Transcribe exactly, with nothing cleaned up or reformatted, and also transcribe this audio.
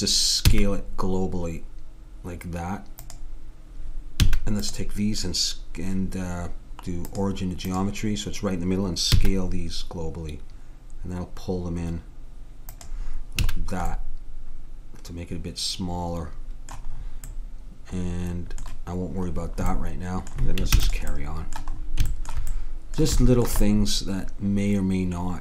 just scale it globally like that. And let's take these and, and uh, do origin to geometry, so it's right in the middle, and scale these globally. And that'll pull them in like that to make it a bit smaller. And I won't worry about that right now. Then let's just carry on. Just little things that may or may not